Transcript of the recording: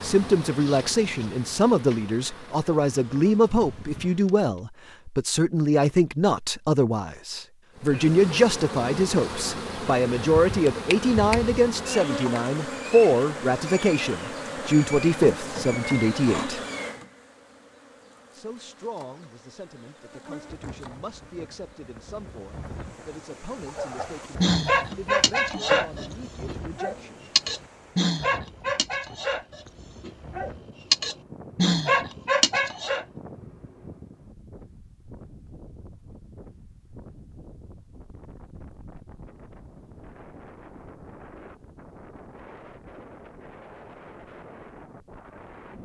Symptoms of relaxation in some of the leaders authorize a gleam of hope if you do well, but certainly I think not otherwise. Virginia justified his hopes by a majority of 89 against 79 for ratification, June 25th, 1788. So strong was the sentiment that the Constitution must be accepted in some form that its opponents in the state community did not venture on immediate rejection.